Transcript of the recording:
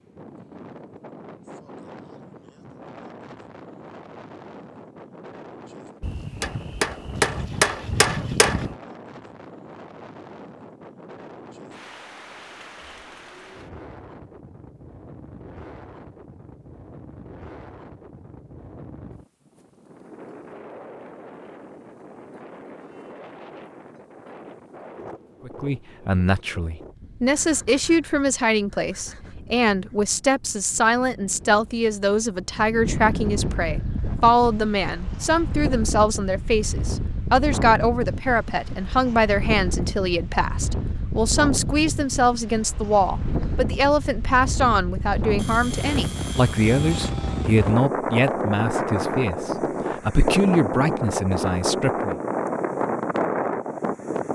Quickly and naturally. Nessus issued from his hiding place, and, with steps as silent and stealthy as those of a tiger tracking his prey, followed the man. Some threw themselves on their faces, others got over the parapet and hung by their hands until he had passed, while some squeezed themselves against the wall, but the elephant passed on without doing harm to any. Like the others, he had not yet masked his face. A peculiar brightness in his eyes struck me.